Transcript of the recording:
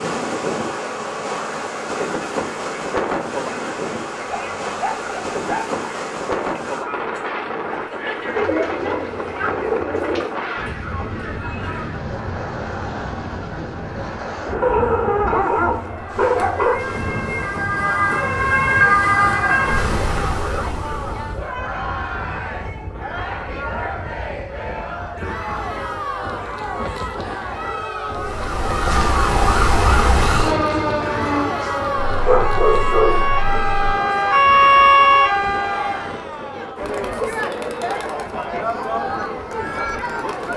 (no speech)